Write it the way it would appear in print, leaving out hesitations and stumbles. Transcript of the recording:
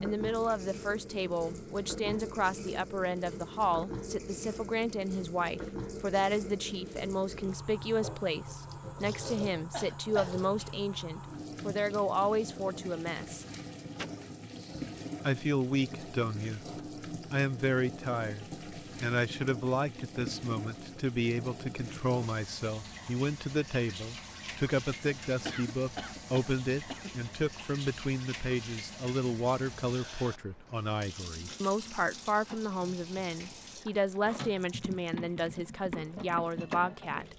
In the middle of the first table, which stands across the upper end of the hall, sit the Syphogrant and his wife, for that is the chief and most conspicuous place. Next to him sit two of the most ancient, for there go always for to a mess. I feel weak, Donia. I am very tired, and I should have liked at this moment to be able to control myself. He went to the table, took up a thick dusty book, opened it, and took from between the pages a little watercolor portrait on ivory. For the most part far from the homes of men, he does less damage to man than does his cousin, Yowler the bobcat,